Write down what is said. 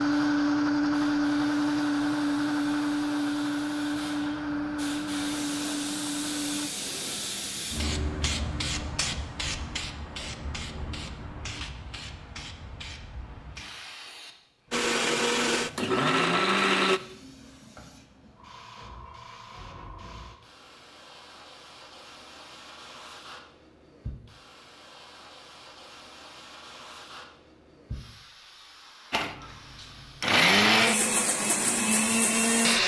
(no speech)